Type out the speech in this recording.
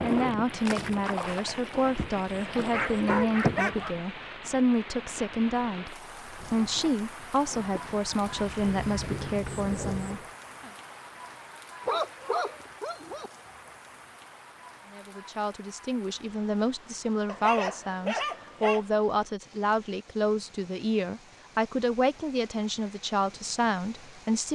And now, to make matters worse, her fourth daughter, who had been named Abigail, suddenly took sick and died. And she also had 4 small children that must be cared for in some way. Enable the child to distinguish even the most dissimilar vowel sounds, although uttered loudly close to the ear, I could awaken the attention of the child to sound and